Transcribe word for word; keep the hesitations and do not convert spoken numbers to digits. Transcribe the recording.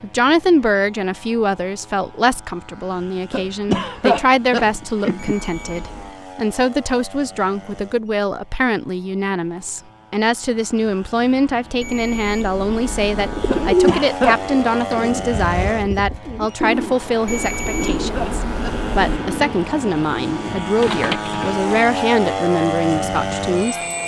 Jonathan Burge and a few others felt less comfortable on the occasion. They tried their best to look contented. And so the toast was drunk with a goodwill apparently unanimous. And as to this new employment I've taken in hand, I'll only say that I took it at Captain Donathorne's desire, and that I'll try to fulfill his expectations. But a second cousin of mine, a drovier, was a rare hand at remembering the Scotch tunes,